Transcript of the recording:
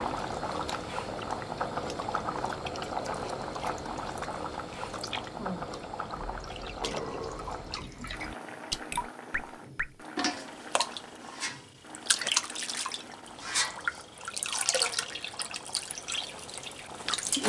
(no speech)